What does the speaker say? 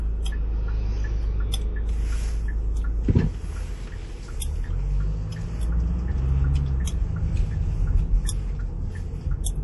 (no speech)